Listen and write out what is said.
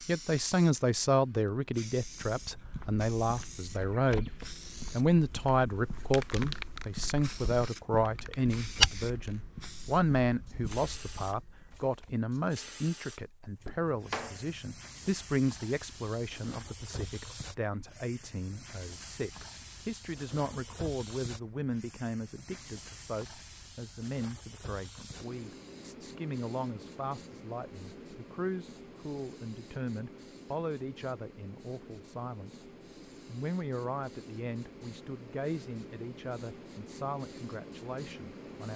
Yet they sang as they sailed their rickety death traps, and they laughed as they rowed. And when the tide rip caught them, they sank without a cry to any but the Virgin. One man who lost the path got in a most intricate and perilous position. This brings the exploration of the Pacific down to 1806. History does not record whether the women became as addicted to soap as the men to the fragrant weed. Skimming along as fast as lightning, the crews, cool and determined, followed each other in awful silence. And when we arrived at the end, we stood gazing at each other in silent congratulation on